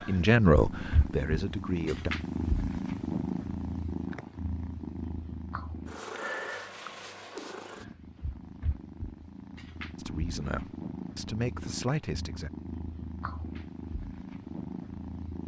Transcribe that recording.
In general, there is a degree of reasoner to make the slightest example.